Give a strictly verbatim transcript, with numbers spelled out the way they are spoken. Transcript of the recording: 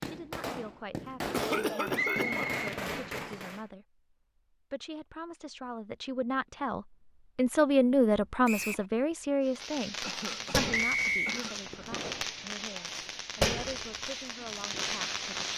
She did not feel quite happy to to her mother, but she had promised Estralla that she would not tell, and Sylvia knew that a promise was a very serious thing, something not to be easily forgotten. Her hands and the others were pushing her along the path to the